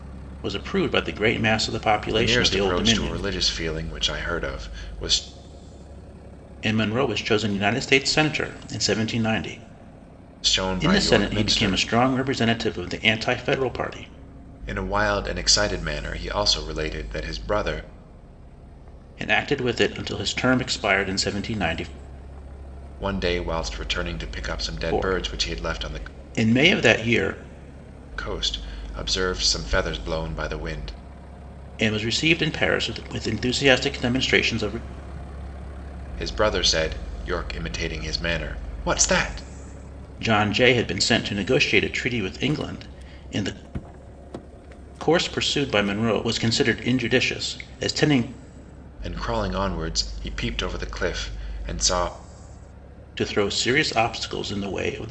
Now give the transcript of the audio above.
was approved by the great mass of the population of the Old Dominion. The nearest approach to a religious feeling which I heard of was... And Monroe was chosen United States Senator in 1790. In the Senate, he became a strong representative of the anti-federal party. In a wild and excited manner, he also related that his brother... and acted with it until his term expired in 1790. One day, whilst returning to pick up some dead birds which he had left on the... In May of that year... coast, observed some feathers blown by the wind, and was received in Paris with enthusiastic demonstrations of... His brother said, York imitating his manner, "What's that?" John Jay had been sent to negotiate a treaty with England, and the course pursued by Monroe was considered injudicious, as tending... And crawling onwards, he peeped over the cliff, and saw... to throw serious obstacles in the way of